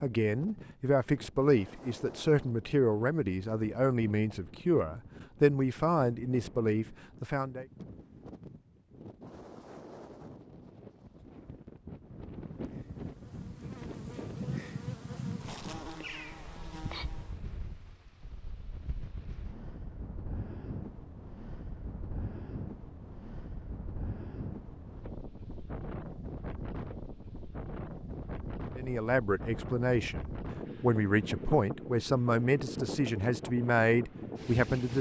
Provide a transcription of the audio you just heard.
Again, if our fixed belief is that certain material remedies are the only means of cure, then we find in this belief the foundation. Any elaborate explanation. When we reach a point where some momentous decision has to be made, we happen to